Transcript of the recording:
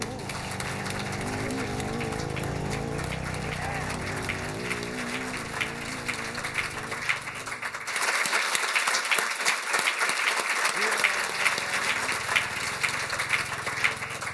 (no speech)